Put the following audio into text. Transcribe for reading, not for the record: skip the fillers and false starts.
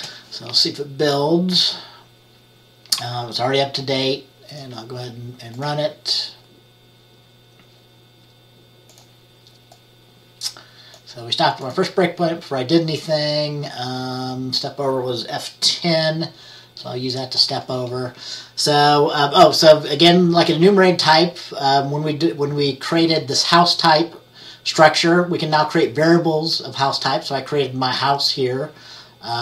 So I'll see if it builds. It's already up to date, and I'll go ahead and run it. So we stopped at my first breakpoint before I did anything. Step over was F10, so I'll use that to step over. So, so again, like an enumerated type, when we created this house type structure, we can now create variables of house type. So I created my house here.